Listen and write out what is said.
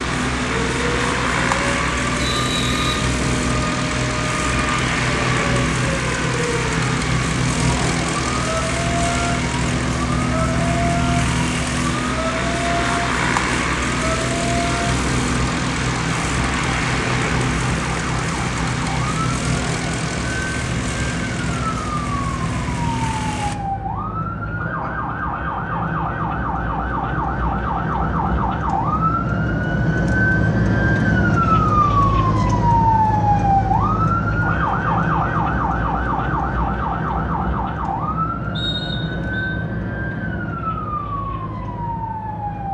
(no speech)